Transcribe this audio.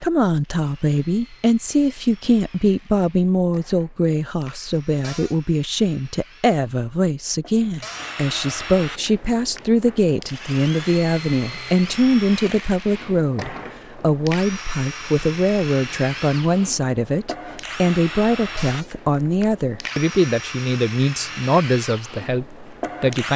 Come on, tall baby, and see if you can't beat Bobby Moore's old gray horse so bad it will be a shame to ever race again." As she spoke, she passed through the gate at the end of the avenue and turned into the public road, a wide pike with a railroad track on one side of it and a bridle path on the other. Repeat that she neither needs nor deserves the help that you